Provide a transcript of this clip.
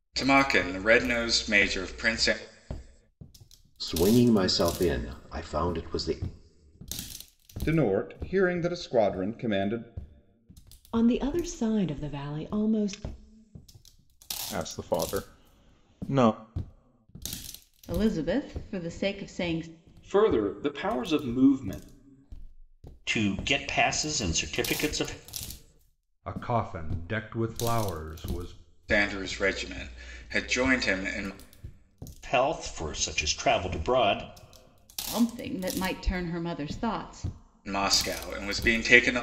Tamakin, the red-nosed major of Prince... Swinging myself in, I found it was the... Denort, hearing that a squadron commanded... On the other side of the valley, almost... asked the father. No. Elizabeth, for the sake of saying... Further, the powers of movement. To get passes and certificates of... A coffin decked with flowers was... Andrew's regiment had joined him in... Health for such as traveled abroad. Something that might turn her mother's thoughts. In Moscow, and was being taken